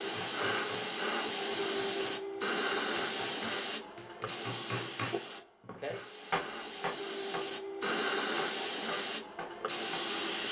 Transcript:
Okay.